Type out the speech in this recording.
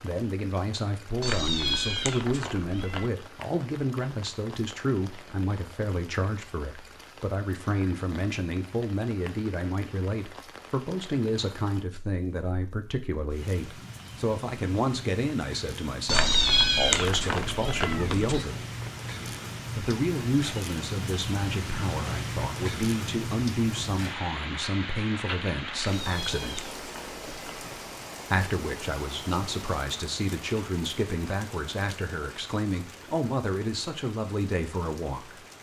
Then the advice I've poured on you, so full of wisdom and of wit, all given gratis, though 'tis true, I might have fairly charged for it. But I refrain from mentioning full many a deed I might relate, for boasting is a kind of thing that I particularly hate. So if I can once get in, I said to myself, all risk of expulsion will be over. But the real usefulness of this magic power, I thought, would be to undo some harm, some painful event, some accident. After which I was not surprised to see the children skipping backwards after her, exclaiming, "Oh, Mother, it is such a lovely day for a walk."